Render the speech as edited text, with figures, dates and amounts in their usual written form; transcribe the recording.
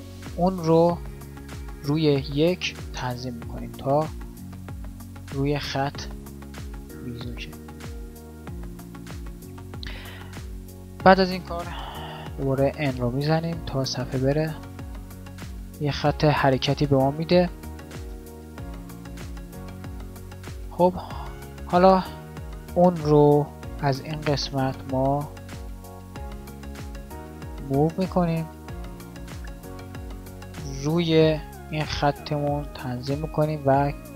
اون رو روی 1 تنظیم میکنیم تا روی خط ریزون شه. بعد از این کار دوباره N رو میزنیم تا صفحه بره. یه خط حرکتی به ما میده. خب حالا اون رو از این قسمت ما موو میکنیم، روی این خطمون تنظیم میکنیم و